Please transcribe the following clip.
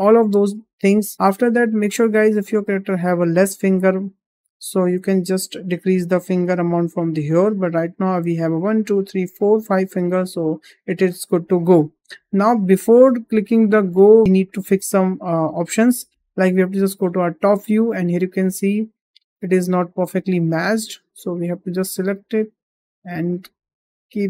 all of those things. After that, make sure guys, if your character have a less finger, so you can just decrease the finger amount from the here, but right now we have a 1 2 3 4 5 fingers, so it is good to go. Now before clicking the go, we need to fix some options. Like we have to just go to our top view, and here you can see it is not perfectly matched, so we have to just select it and keep